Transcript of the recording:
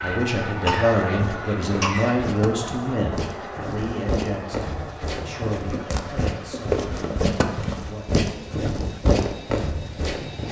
which I think they're following what is a 9 rows to win. Lee and Jackson shortly ahead, so